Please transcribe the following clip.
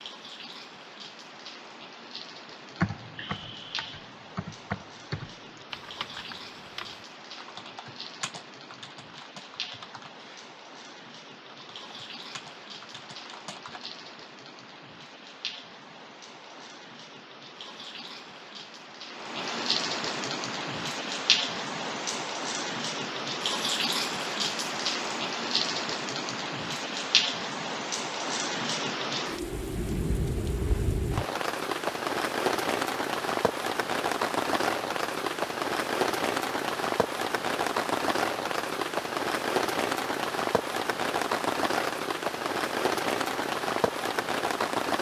(no speech)